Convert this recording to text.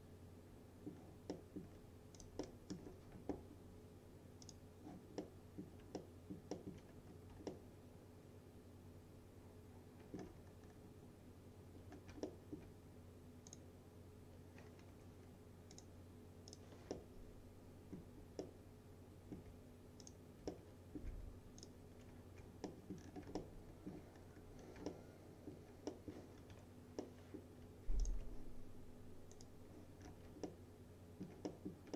(no speech)